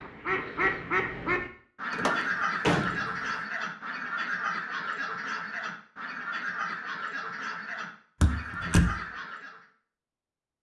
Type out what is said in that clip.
(no speech)